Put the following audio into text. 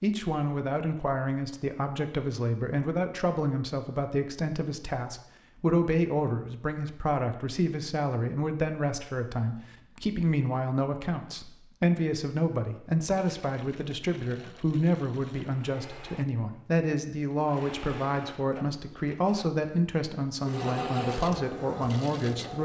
each one without inquiring as to the object of his labor, and without troubling himself about the extent of his task, would obey orders, bring his product, receive his salary, and would then rest for a time, keeping meanwhile no accounts, envious of nobody, and satisfied with the distributor, who never would be unjust to anyone. That is, the law which provides for it must decree also that interest on sums lent on deposit or on mortgage